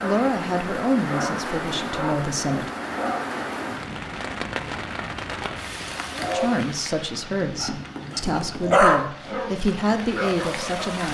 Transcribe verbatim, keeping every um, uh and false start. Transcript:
Laura had her own reasons for wishing to know the Senate. Charms such as hers, his task would be, if he had the aid of such a man,